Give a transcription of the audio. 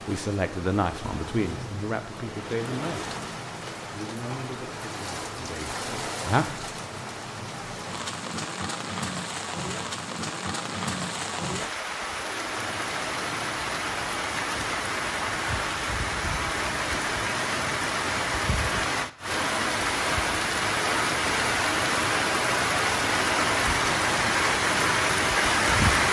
We selected a nice one between. The rapid people played the nice. Huh?